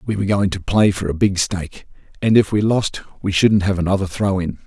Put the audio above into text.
we were going to play for a big stake, and if we lost, we shouldn't have another throw-in.